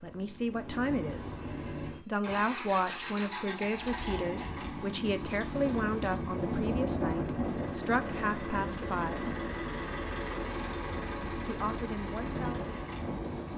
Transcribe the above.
Let me see what time it is. Danglars' watch, one of Breguet's repeaters, which he had carefully wound up on the previous night, struck 5:30. He offered him 1,000.